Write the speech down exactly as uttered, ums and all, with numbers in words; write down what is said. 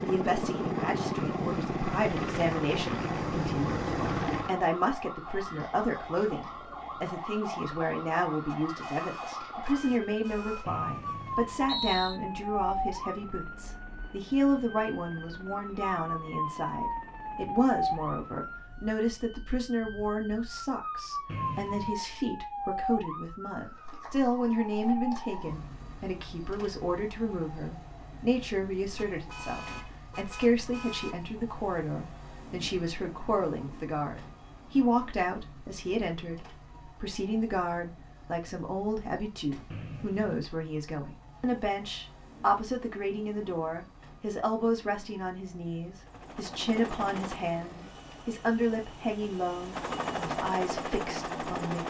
The investigating magistrate orders a private examination, continued the father, and I must get the prisoner other clothing, as the things he is wearing now will be used as evidence. The prisoner made no reply, but sat down and drew off his heavy boots. The heel of the right one was worn down on the inside. It was, moreover, noticed that the prisoner wore no socks, and that his feet were coated with mud. Still, when her name had been taken, and a keeper was ordered to remove her, nature reasserted itself, and scarcely had she entered the corridor than she was heard quarreling with the guard. He walked out as he had entered, preceding the guard like some old habitué who knows where he is going. On a bench, opposite the grating in the door, his elbows resting on his knees, his chin upon his hand, his underlip hanging low, and his eyes fixed upon the